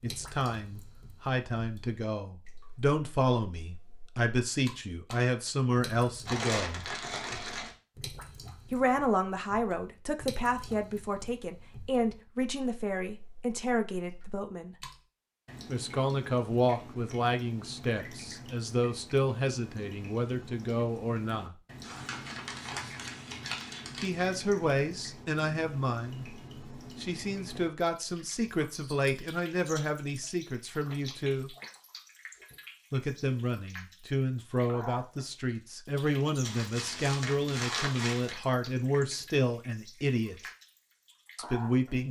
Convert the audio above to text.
It's time, high time to go. Don't follow me, I beseech you. I have somewhere else to go. He ran along the high road, took the path he had before taken, and, reaching the ferry, interrogated the boatman. Raskolnikov walked with lagging steps, as though still hesitating whether to go or not. She has her ways, and I have mine. She seems to have got some secrets of late, and I never have any secrets from you two. Look at them running, to and fro about the streets, every one of them a scoundrel and a criminal at heart, and worse still, an idiot. It's been weeping